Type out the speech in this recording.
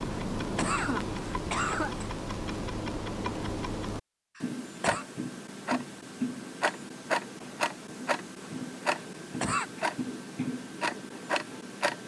(no speech)